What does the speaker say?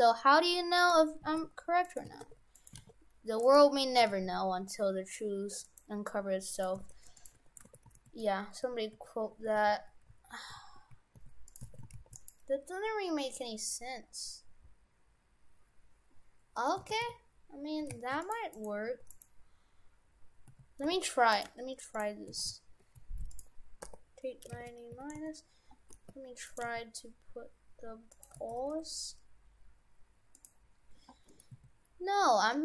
So how do you know if I'm correct or not? The world may never know until the truth uncovers itself. Yeah, somebody quote that. That doesn't really make any sense. Okay, I mean, that might work. Let me try this. Take 90 minus. Let me try to put the pause. No, I'm